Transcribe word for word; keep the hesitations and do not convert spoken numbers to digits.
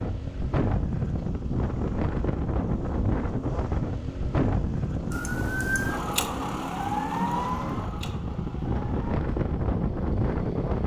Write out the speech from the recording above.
(no speech)